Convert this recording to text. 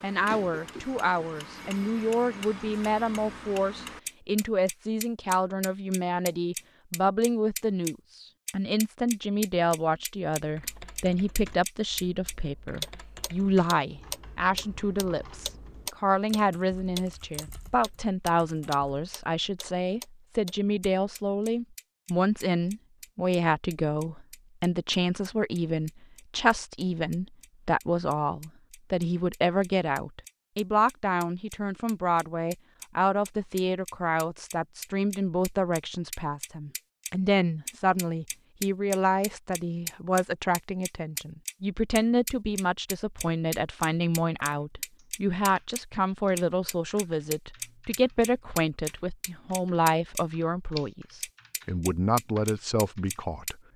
an hour, 2 hours, and New York would be metamorphosed into a seething cauldron of humanity, bubbling with the news. An instant Jimmie Dale watched the other. Then he picked up the sheet of paper. "You lie," ashen to the lips. Carling had risen in his chair. "About $10,000, I should say," said Jimmie Dale slowly. "Once in, we had to go, and the chances were even, just even, that was all, that he would ever get out." A block down, he turned from Broadway, out of the theater crowds that streamed in both directions past him. And then, suddenly, he realized that he was attracting attention. You pretended to be much disappointed at finding Moyne out. You had just come for a little social visit, to get better acquainted with the home life of your employees. And would not let itself be caught.